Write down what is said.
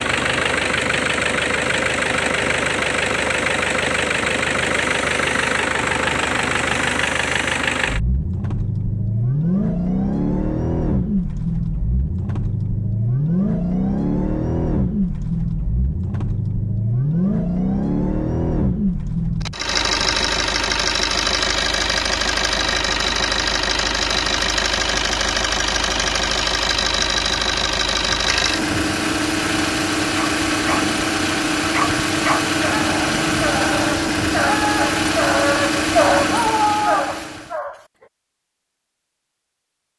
(no speech)